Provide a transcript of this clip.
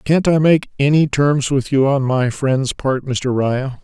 Can't I make any terms with you on my friend's part, Mr. Raya?